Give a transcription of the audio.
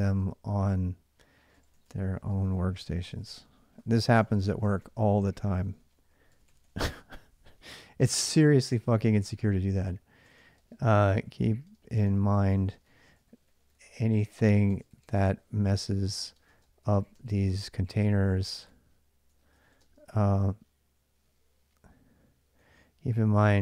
them on their own workstations. This happens at work all the time. It's seriously fucking insecure to do that. Keep in mind anything that messes up these containers. Keep in mind